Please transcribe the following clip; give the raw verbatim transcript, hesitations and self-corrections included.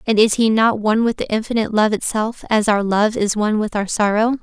And is he not one with the infinite love itself, as our love is one with our sorrow?